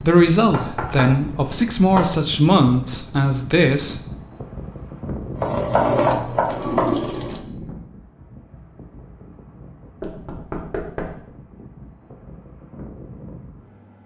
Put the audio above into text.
The result, then, of 6 more such months as this